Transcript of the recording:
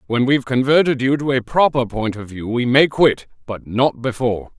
When we've converted you to a proper point of view, we may quit, but not before.